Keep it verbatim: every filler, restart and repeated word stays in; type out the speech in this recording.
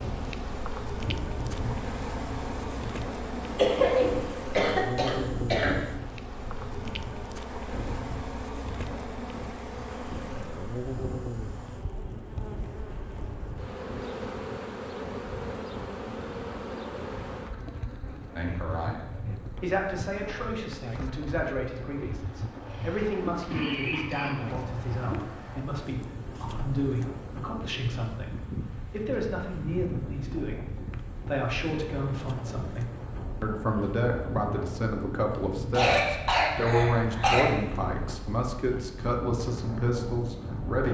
Ain't her right? He's apt to say atrocious things to exaggerate his grievances. Everything must yield to his damned want of his own. It must be undoing, accomplishing something. If there is nothing near them that he's doing, they are sure to go and find something. From the deck by the descent of a couple of steps, there were ranged boarding pikes, muskets, cutlasses, and pistols, ready